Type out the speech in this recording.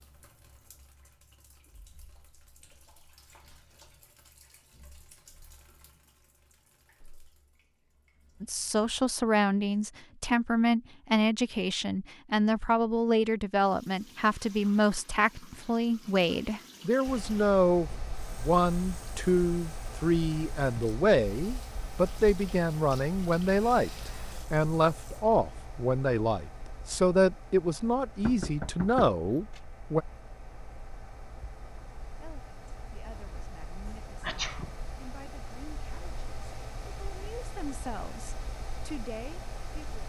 Social surroundings, temperament, and education, and their probable later development have to be most tactfully weighed. There was no 1, 2, 3, and away, but they began running when they liked, and left off when they liked, so that it was not easy to know when. The other was magnificent, and by the green carriages, people amused themselves. Today, people